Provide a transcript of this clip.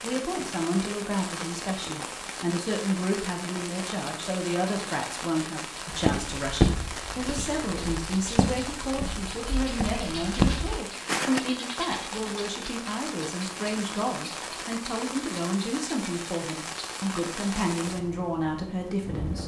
We appoint someone to look after the discussion, and a certain group have him in their charge, so the other brats won't have a chance to rush him. There were several instances where he called people who had never known him at all, who in fact were worshipping idols and strange gods, and told him to go and do something for him, a good companion when drawn out of her diffidence.